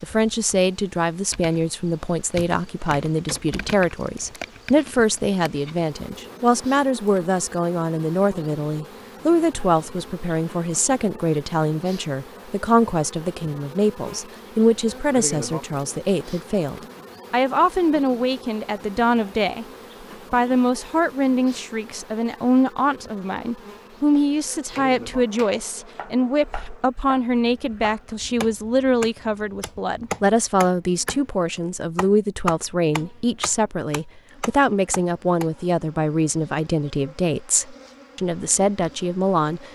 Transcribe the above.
the French essayed to drive the Spaniards from the points they had occupied in the disputed territories, and at first they had the advantage. Whilst matters were thus going on in the north of Italy, Louis XII was preparing for his second great Italian venture, the conquest of the Kingdom of Naples, in which his predecessor Charles VIII had failed. I have often been awakened at the dawn of day by the most heart-rending shrieks of an own aunt of mine, whom he used to tie up to a joist and whip upon her naked back till she was literally covered with blood. Let us follow these two portions of Louis XII's reign, each separately, without mixing up one with the other by reason of identity of dates. Of the said Duchy of Milan